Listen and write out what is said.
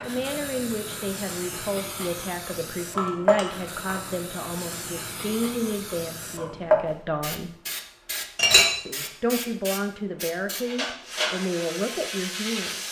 The manner in which they had repulsed the attack of the preceding night had caused them to almost 15 in advance the attack at dawn. Don't you belong to the barricade? Then they will look at your hands.